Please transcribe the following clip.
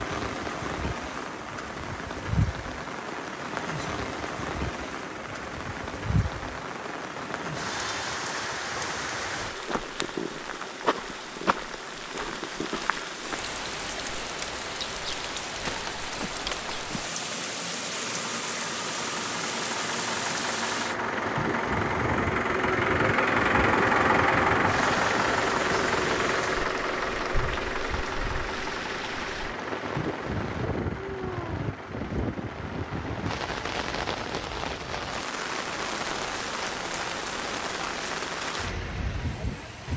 (no speech)